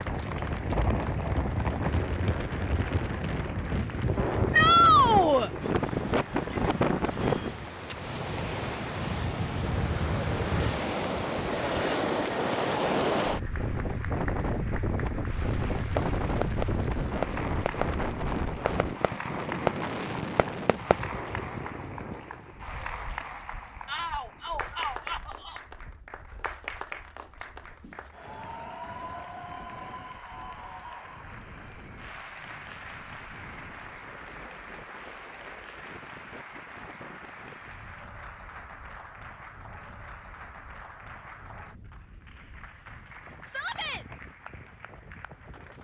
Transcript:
No!